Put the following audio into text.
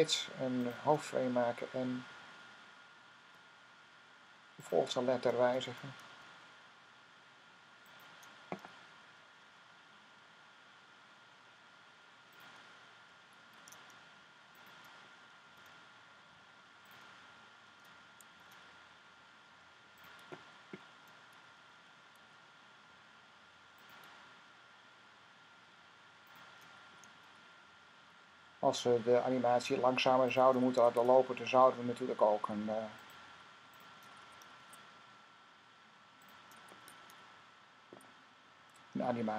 een hoofdframe maken en de volgende letter wijzigen. Als we de animatie langzamer zouden moeten laten lopen, dan zouden we natuurlijk ook een animatie